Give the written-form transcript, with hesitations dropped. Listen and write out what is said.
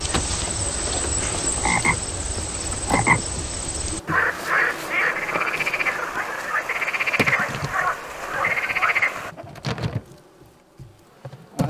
(no speech)